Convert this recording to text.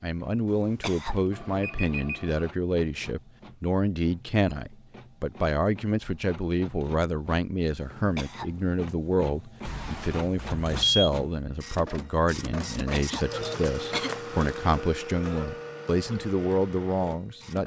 I am unwilling to oppose my opinion to that of your ladyship, nor indeed can I, but by arguments which I believe will rather rank me as a hermit ignorant of the world, and fit only for my cell, than as a proper guardian, in an age such as this, for an accomplished young woman. Place into the world the wrongs, not